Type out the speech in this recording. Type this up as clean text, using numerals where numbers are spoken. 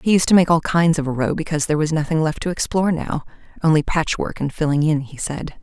He used to make all kinds of a row because there was nothing left to explore now, only patchwork and filling in, he said.